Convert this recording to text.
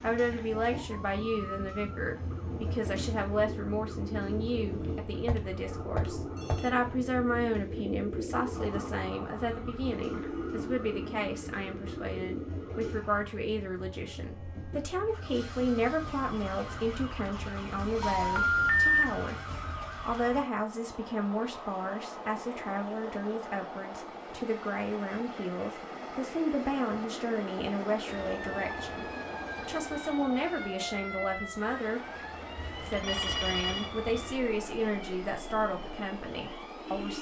I would rather be lectured by you than the vicar, because I should have less remorse in telling you, at the end of the discourse, that I preserve my own opinion precisely the same as at the beginning, as would be the case, I am persuaded, with regard to either logician. The town of Keighley never quite melts into country on the road to Haworth, although the houses become more sparse as the traveller journeys upwards to the grey round hills that seem to bound his journey in a westerly direction. "Trust my son will never be ashamed to love his mother," said Mrs. Graham, with a serious energy that startled the company. All were